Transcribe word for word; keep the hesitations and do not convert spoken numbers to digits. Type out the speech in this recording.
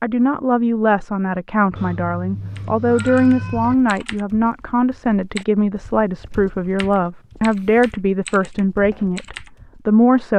I do not love you less on that account, my darling, although during this long night you have not condescended to give me the slightest proof of your love, and have dared to be the first in breaking it. The more so